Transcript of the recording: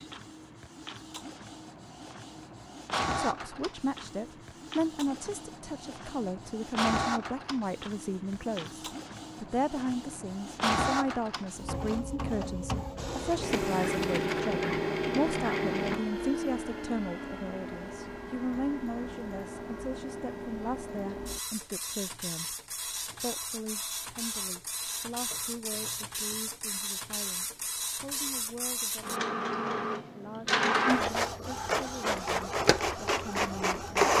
Socks, which matched it, lent an artistic touch of colour to the conventional black and white of his evening clothes. But there behind the scenes, in the semi-darkness of screens and curtains, a fresh surprise awaited Jane, more startling than the enthusiastic tumult of her audience. She remained motionless until she stepped from the last stair and stood close to him. Thoughtfully, tenderly, the last two words were breathed into the silence, holding a world of large and